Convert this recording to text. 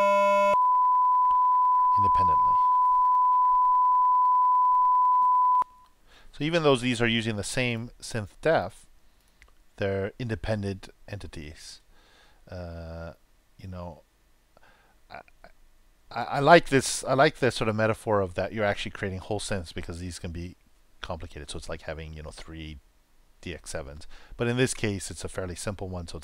independently. So even though these are using the same synth-def, they're independent entities. You know, I like this. I like this sort of metaphor of that you're actually creating whole synths, because these can be complicated. So it's like having, you know, 3 DX7s. But in this case, it's a fairly simple one. So